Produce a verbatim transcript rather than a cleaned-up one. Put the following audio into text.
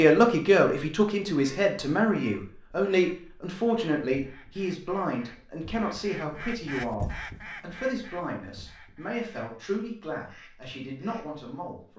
be a lucky girl if he took into his head to marry you. Only, unfortunately, he is blind and cannot see how pretty you are." And for this blindness, Maya felt truly glad, as she did not want a mole for